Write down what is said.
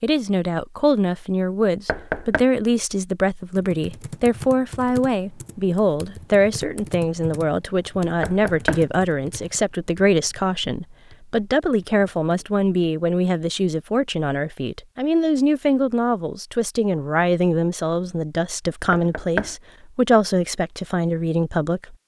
It is, no doubt, cold enough in your woods, but there at least is the breath of liberty. Therefore fly away. Behold, there are certain things in the world to which one ought never to give utterance except with the greatest caution. But doubly careful must one be when we have the shoes of fortune on our feet. I mean those newfangled novels, twisting and writhing themselves in the dust of commonplace, which also expect to find a reading public.